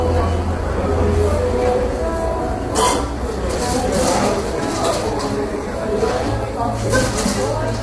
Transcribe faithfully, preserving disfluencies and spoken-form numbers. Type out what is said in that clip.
(no speech)